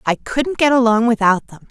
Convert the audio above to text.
I couldn't get along without them.